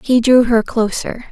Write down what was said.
He drew her closer.